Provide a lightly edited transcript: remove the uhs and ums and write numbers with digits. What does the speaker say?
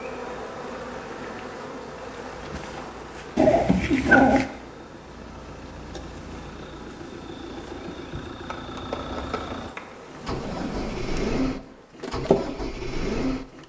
(no speech)